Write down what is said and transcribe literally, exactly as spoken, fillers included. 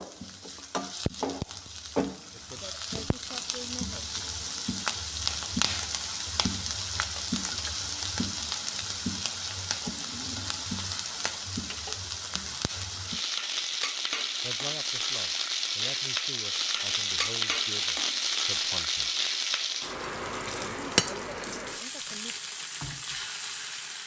Now dry up this log and let me see if I can behold good subconscious.